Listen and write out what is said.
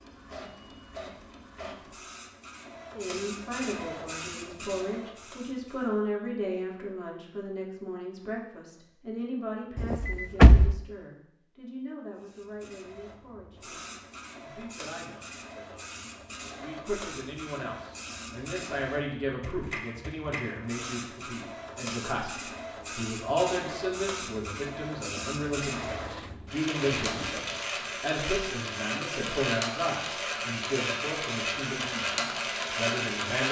Annie's pineapple bundle was porridge, which is put on every day after lunch for the next morning's breakfast, and anybody passing gives it a stir. Did you know that was the right way to make porridge, Jason? "Who said I don't?" said Elsie. "You eat quicker than anyone else. In this I am ready to give a proof against anyone here who makes use of the teeth." And Jocasta, who with all their descendants were the victims of an unrelenting thirst, duly lived in each other. Oedipus and his madness had pointed out his eyes, and he stood henceforth in his kingdom chief, rather than abandon